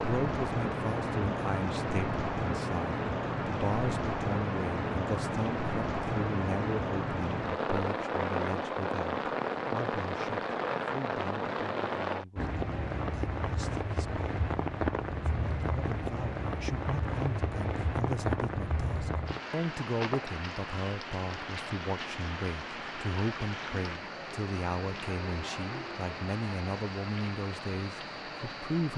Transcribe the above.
Growth was made faster in iron stapled inside. The bars were torn away, and Gaston crept through a narrow opening or perch on the ledge without. My bullshit, full blown was still his body. I should not hunt again unless I did my task. I longed to go with him, but her part was to watch and wait, to hope and pray, till the hour came when she, like many another woman in those days, could prove